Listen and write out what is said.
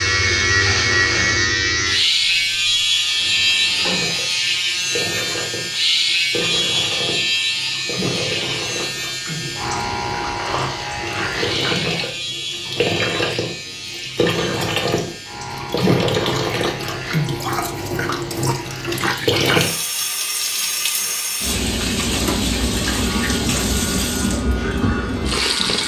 (no speech)